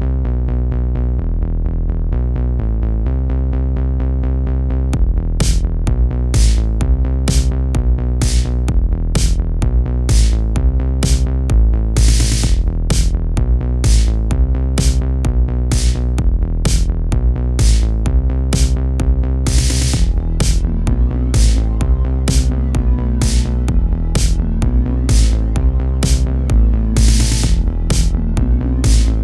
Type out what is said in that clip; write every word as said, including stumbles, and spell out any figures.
(no speech)